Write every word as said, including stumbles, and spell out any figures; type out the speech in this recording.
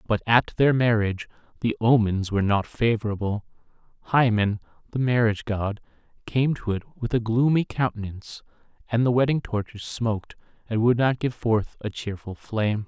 But at their marriage the omens were not favorable. Hymen, the marriage god, came to it with a gloomy countenance, and the wedding torches smoked and would not give forth a cheerful flame.